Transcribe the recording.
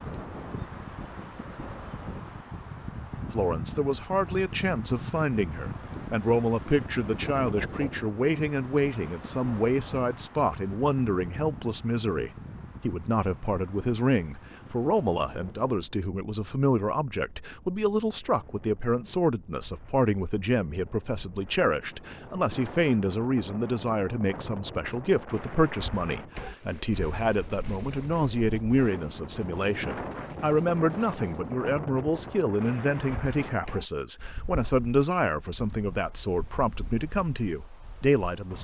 Florence, there was hardly a chance of finding her, and Romola pictured the childish creature waiting and waiting at some wayside spot in wondering, helpless misery. He would not have parted with his ring, for Romola, and others to whom it was a familiar object, would be a little struck with the apparent sordidness of parting with a gem he had professedly cherished, unless he feigned as a reason the desire to make some special gift with the purchase money, and Tito had at that moment a nauseating weariness of simulation. "I remembered nothing but your admirable skill in inventing petty caprices, when a sudden desire for something of that sort prompted me to come to you. Daylight and the